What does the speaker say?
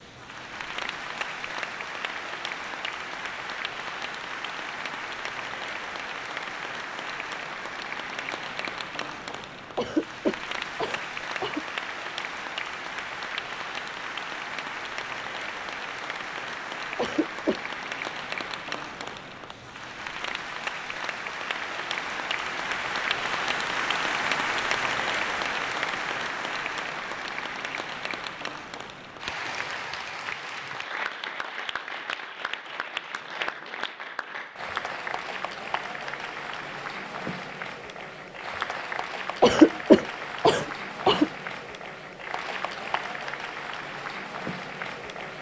(no speech)